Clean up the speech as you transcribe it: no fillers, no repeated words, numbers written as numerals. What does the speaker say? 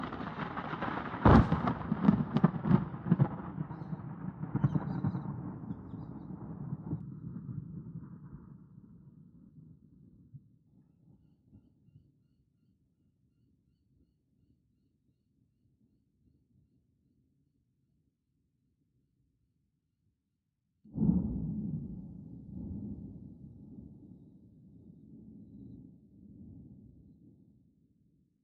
(no speech)